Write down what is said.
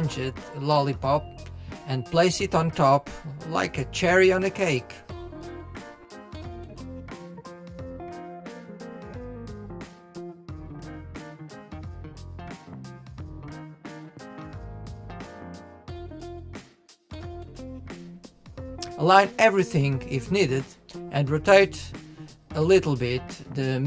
lollipop and place it on top like a cherry on a cake. Align everything if needed and rotate a little bit the